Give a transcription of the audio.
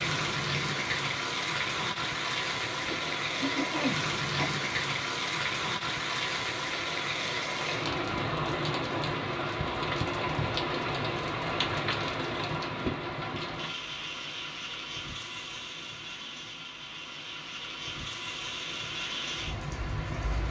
(no speech)